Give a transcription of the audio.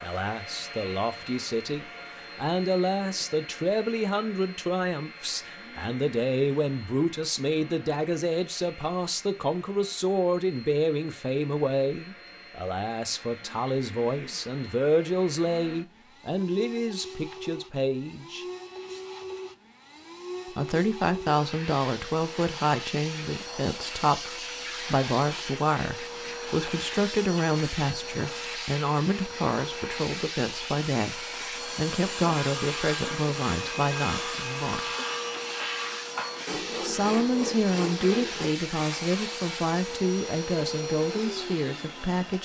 Alas, the lofty city, and alas, the trebly 100 triumphs, and the day when Brutus made the dagger's edge surpass the conqueror's sword in bearing fame away. Alas for Tully's voice, and Virgil's lay, and Livy's pictured page. A $35,000 12-foot-high chain link fence topped by barbed wire was constructed around the pasture, and armored cars patrolled the fence by day and kept guard over the pregnant bovines by night in the barn. Solomon's Heron dutifully deposited from 5 to a dozen golden spheres of packaged